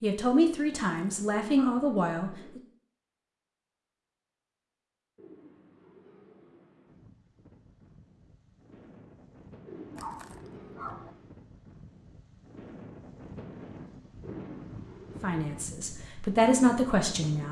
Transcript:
He had told me 3 times, laughing all the while. Finances. But that is not the question now.